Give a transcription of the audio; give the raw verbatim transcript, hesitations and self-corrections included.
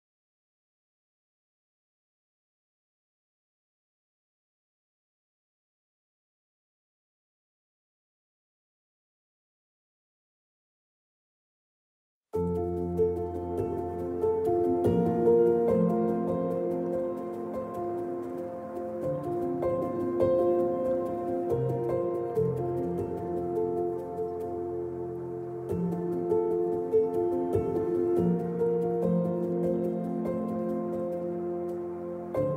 (no speech)